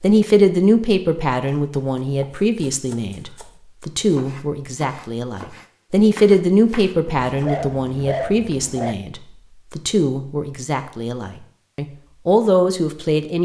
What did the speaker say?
Then he fitted the new paper pattern with the one he had previously made. The two were exactly alike. Then he fitted the new paper pattern with the one he had previously made. The two were exactly alike. All those who have played any